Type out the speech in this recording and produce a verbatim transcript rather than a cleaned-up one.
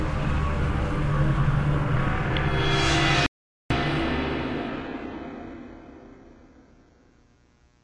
(no speech)